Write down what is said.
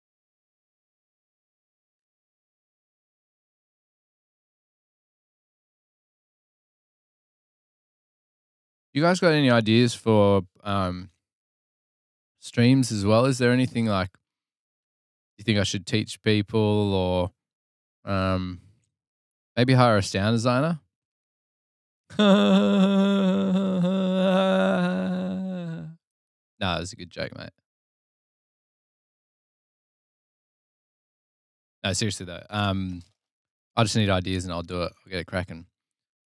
You guys got any ideas for streams as well? Is there anything like you think I should teach people, or maybe hire a sound designer? No, it was a good joke, mate. No, seriously though. I just need ideas and I'll do it. I'll get it cracking.